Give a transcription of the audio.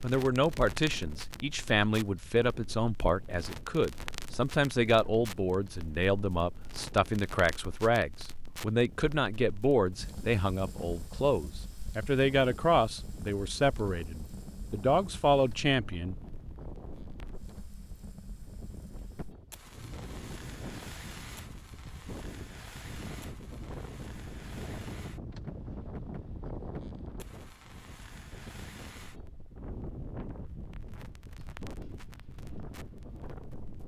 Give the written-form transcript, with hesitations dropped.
When there were no partitions, each family would fit up its own part as it could. Sometimes they got old boards and nailed them up, stuffing the cracks with rags. When they could not get boards, they hung up old clothes. After they got across, they were separated. The dogs followed Champion,